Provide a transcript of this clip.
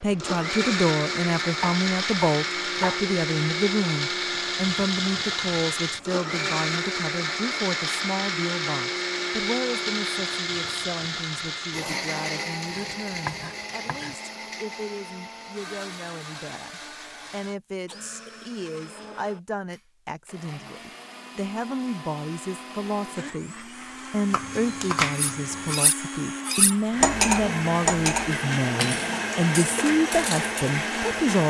Peg trotted to the door and, after fumbling out the bolt, crept to the other end of the room, and from beneath the coals which filled the bottom of the cupboard drew forth a small deal box. But where is the necessity of selling things which you will be glad of when you return? At least, if it isn't, you don't know any better. And if it is, I've done it accidentally. The heavenly bodies is philosophy, and earthly bodies is philosophy. Imagine that Marguerite is married and receives a husband. That is all.